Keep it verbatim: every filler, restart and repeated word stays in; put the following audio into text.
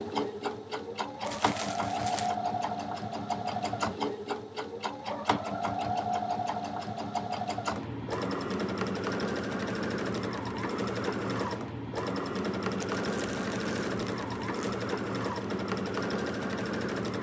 (no speech)